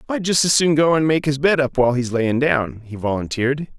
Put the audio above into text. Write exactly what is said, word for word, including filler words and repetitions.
I'd just as soon go and make his bed up while he's laying down, he volunteered.